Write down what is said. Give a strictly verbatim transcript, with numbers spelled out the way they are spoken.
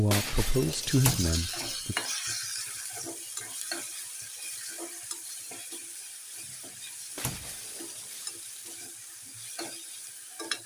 Noah proposed to his men that